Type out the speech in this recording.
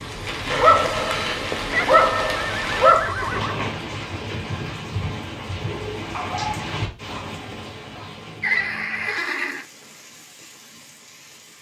(no speech)